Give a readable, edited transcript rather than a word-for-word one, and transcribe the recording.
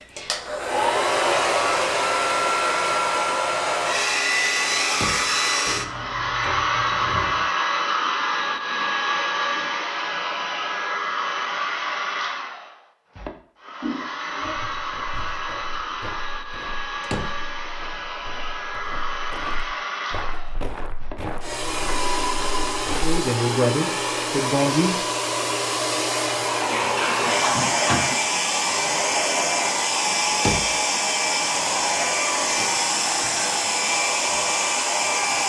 Vous regardez cette bandit.